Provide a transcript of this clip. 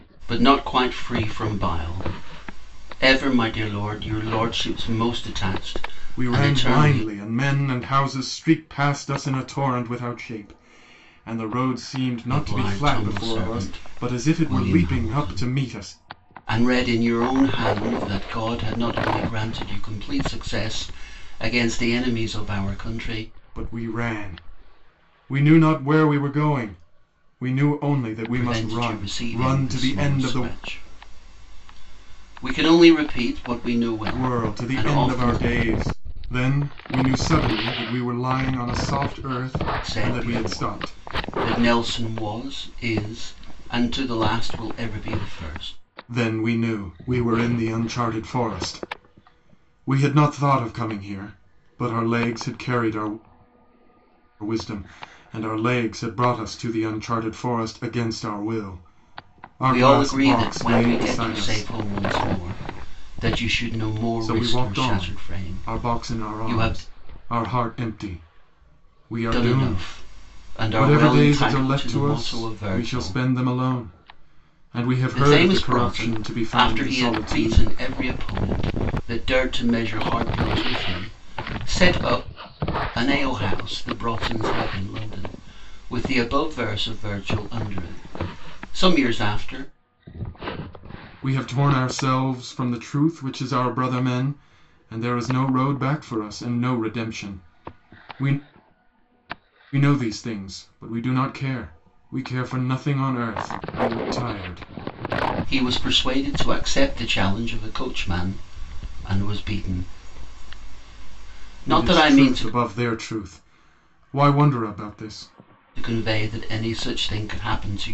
but not quite free from bile. Ever, my dear lord, your lordship's most attached. We ran blindly, and men and houses streaked past us in a torrent without shape, and the road seemed not to be flat before us, but as if it were leaping up to meet us. And read in your own hand that God had not only granted you complete success against the enemies of our country, but we ran. We knew not where we were going. We knew only that we must run to the end of the world. We can only repeat what we know well. To the end of our days. Then we knew suddenly that we were lying on a soft earth and that we had stopped. That Nelson was, is, and to the last will ever be the first. Then we knew we were in the uncharted forest. We had not thought of coming here, but our legs had carried our wisdom, and our legs had brought us to the uncharted forest against our will. We all agree that when we get you safe home once more, that you should no more risk your shattered frame. Our box in our arms, you have our heart empty. We are doomed. Enough, and are whatever days that are left to us, we shall spend them alone. And we have heard of the corruption to be found in solitude. After he had beaten every opponent that dared to measure hard blows with him, set up an alehouse, the Broughton's Head in London, with the above verse of Virgil under it. Some years after, we have torn ourselves from the truth which is our brother men, and there is no road back for us and no redemption. We know these things, but we do not care. We care for nothing on earth. We are tired. He was persuaded to accept the challenge of the coachman, and was beaten. Not that I mean to above their truth. Why wonder about this? To convey that any such thing could happen to you.